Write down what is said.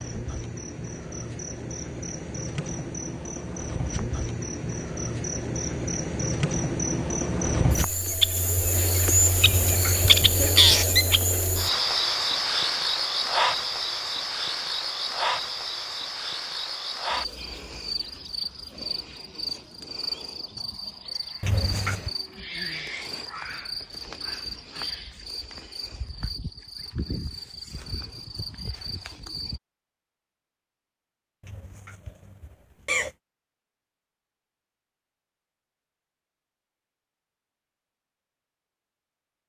(no speech)